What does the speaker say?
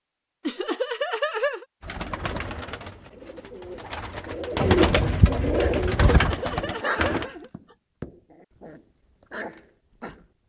(no speech)